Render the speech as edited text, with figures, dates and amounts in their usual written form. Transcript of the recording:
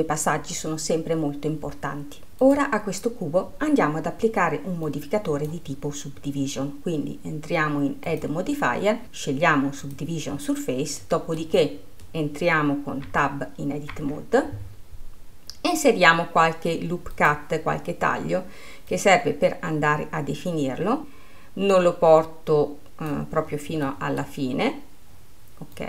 I passaggi sono sempre molto importanti. Ora a questo cubo andiamo ad applicare un modificatore di tipo Subdivision, quindi entriamo in Add Modifier, scegliamo Subdivision Surface, dopodiché entriamo con Tab in Edit Mode, inseriamo qualche loop cut, qualche taglio che serve per andare a definirlo. Non lo porto proprio fino alla fine, ok,